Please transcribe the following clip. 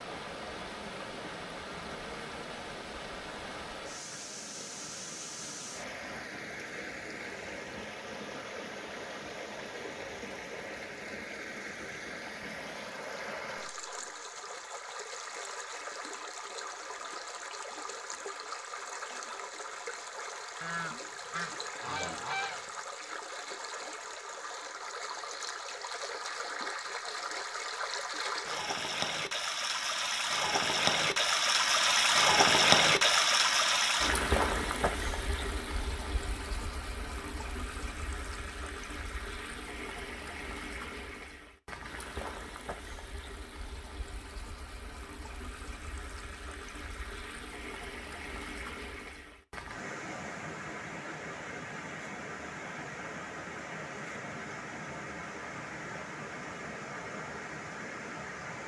(no speech)